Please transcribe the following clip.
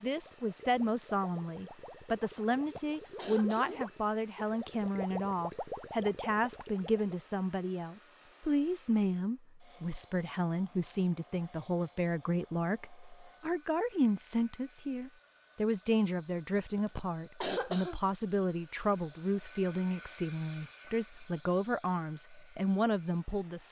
This was said most solemnly, but the solemnity would not have bothered Helen Cameron at all had the task been given to somebody else. "Please, ma'am," whispered Helen, who seemed to think the whole affair a great lark, "our guardians sent us here." There was danger of their drifting apart, and the possibility troubled Ruth Fielding exceedingly. Let go of her arms, and one of them pulled the